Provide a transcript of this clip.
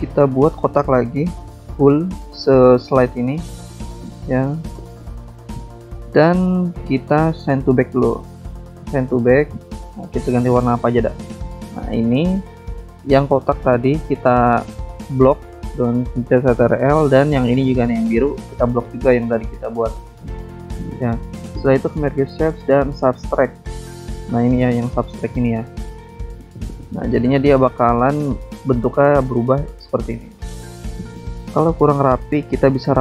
kita buat kotak lagi full slide ini ya, dan kita send to back dulu. Send to back. Nah, kita ganti warna apa aja dah. Nah, ini yang kotak tadi kita blok dengan pencet Ctrl, dan yang ini juga nih yang biru kita blok juga yang tadi kita buat ya. Setelah itu ke Merge Shapes dan Subtract. Nah, ini ya yang Subtract ini ya. Nah, jadinya dia bakalan bentuknya berubah seperti ini. Kalau kurang rapi kita bisa